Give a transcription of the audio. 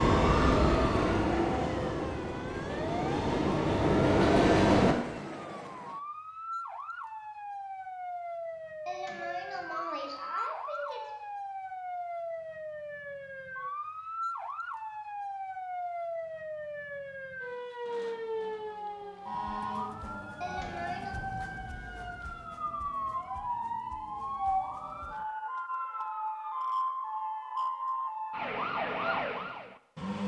(no speech)